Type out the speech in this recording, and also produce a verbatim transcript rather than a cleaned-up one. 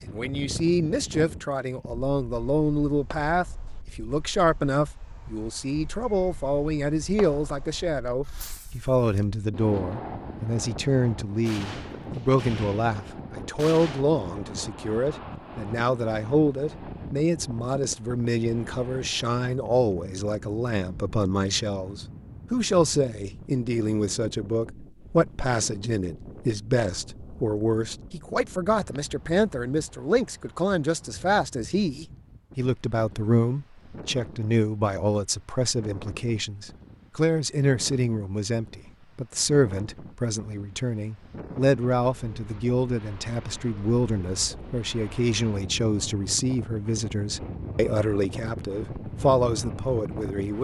And when you see mischief trotting along the lone little path, if you look sharp enough, you will see Trouble following at his heels like a shadow. He followed him to the door, and as he turned to leave, he broke into a laugh. I toiled long to secure it, and now that I hold it, may its modest vermilion cover shine always like a lamp upon my shelves. Who shall say, in dealing with such a book, what passage in it is best or worst? He quite forgot that Mister Panther and Mister Lynx could climb just as fast as he. He looked about the room, checked anew by all its oppressive implications. Claire's inner sitting room was empty, but the servant, presently returning, led Ralph into the gilded and tapestried wilderness where she occasionally chose to receive her visitors. A utterly captive follows the poet whither he